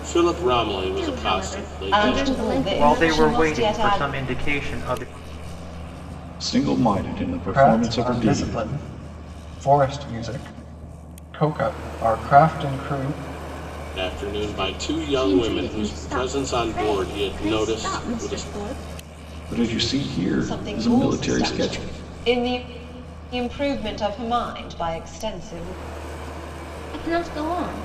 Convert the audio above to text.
Philip Romilly was accosted while they were waiting for some indication of it. Single-minded in the performance of her discipline, forest music, Coca, our craft and crew. Afternoon by 2 young women whose presence on board he had noticed. But as you see here is a military sketch. In the improvement of her mind by extensive. Let's go on.